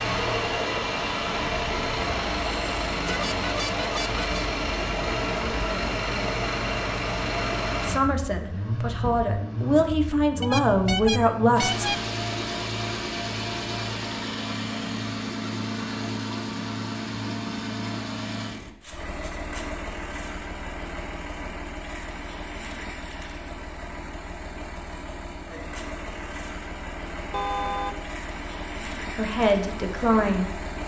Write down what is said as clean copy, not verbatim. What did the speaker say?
Summerson, but harder. Will he find love without lust? Her head declined.